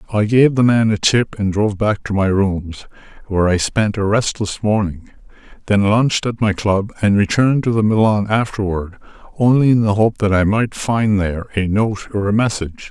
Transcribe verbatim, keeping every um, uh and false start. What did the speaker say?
I gave the man a tip and drove back to my rooms, where I spent a restless morning, then lunched at my club and returned to the Milan afterward, only in the hope that I might find there a note or a message.